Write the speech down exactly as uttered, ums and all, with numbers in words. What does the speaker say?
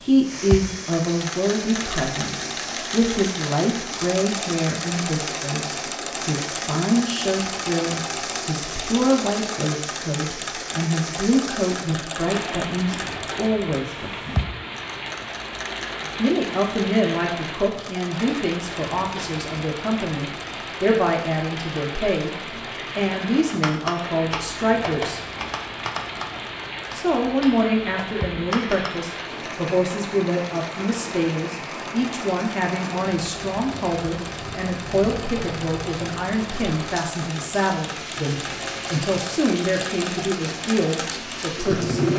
He is of a worthy presence, with his light gray hair and whiskers, his fine shirt frill, his pure white waistcoat, and his blue coat with bright buttons always with him. Many of the men like to cook and do things for officers of their company, thereby adding to their pay, and these men are called strikers. So one morning after an early breakfast, the horses were led up from the stables, each one having on a strong halter and a coiled picket rope with an iron pin fastened to the saddle, until soon there came to be a field for purchasing